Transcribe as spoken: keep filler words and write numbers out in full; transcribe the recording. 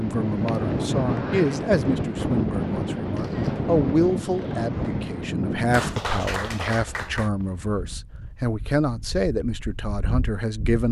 from a modern song is, as Mister Swinburne once remarked, a willful abdication of half the power and half the charm of verse, and we cannot say that Mister Todd Hunter has given